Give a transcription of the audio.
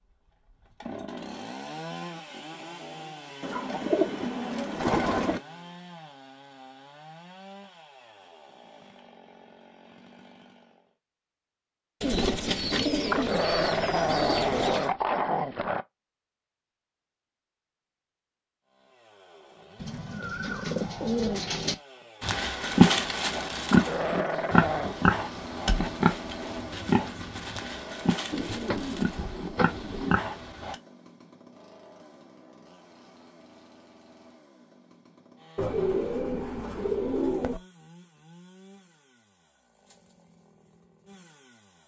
(no speech)